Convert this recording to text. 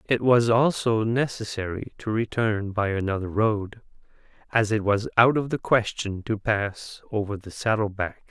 It was also necessary to return by another road, as it was out of the question to pass over the Saddleback.